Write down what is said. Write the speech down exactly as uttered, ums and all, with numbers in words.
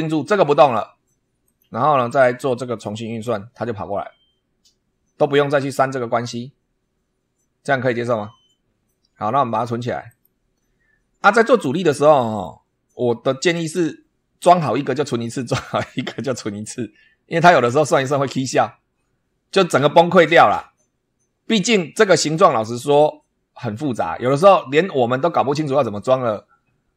定住这个不动了，然后呢再做这个重新运算，它就跑过来，都不用再去删这个关系，这样可以接受吗？好，那我们把它存起来。啊，在做主力的时候哦，我的建议是装好一个就存一次，装好一个就存一次，因为它有的时候算一算会 K 笑，就整个崩溃掉了。毕竟这个形状老实说很复杂，有的时候连我们都搞不清楚要怎么装了，